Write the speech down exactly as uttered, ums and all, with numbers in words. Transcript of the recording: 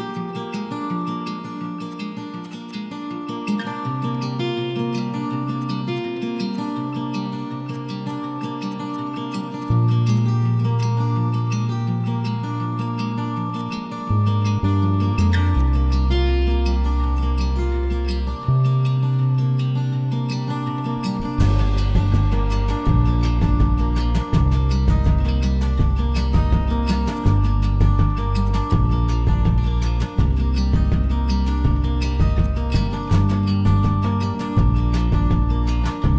(no speech)